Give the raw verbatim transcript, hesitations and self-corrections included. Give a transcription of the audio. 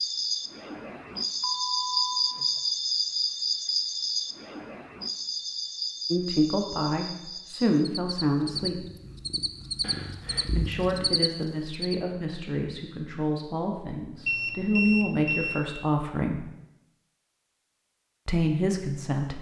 Tinkled by, soon fell sound asleep. In short, it is the mystery of mysteries who controls all things, to whom you will make your first offering. Obtain his consent,